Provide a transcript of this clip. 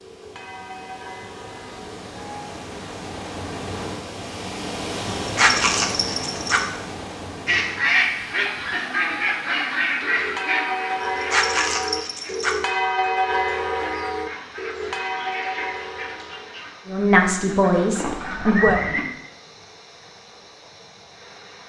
Nasty boys and work.